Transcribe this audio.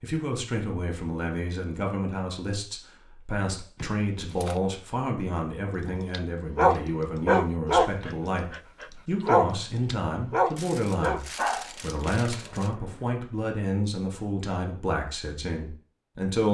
If you go straight away from levies and Government House lists past trades balls far beyond everything and everybody you ever knew in your respectable life, you cross, in time, the borderline, where the last drop of white blood ends and the full tide of black sets in, until